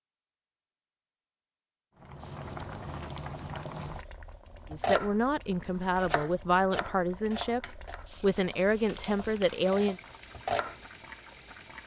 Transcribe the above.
That were not incompatible with violent partisanship, with an arrogant temper that alienated